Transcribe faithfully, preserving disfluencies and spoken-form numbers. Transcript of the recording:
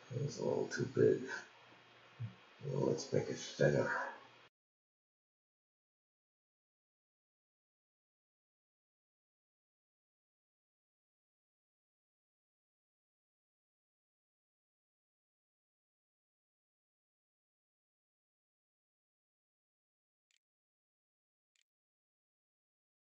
It's a little too big. Well, let's make it thinner.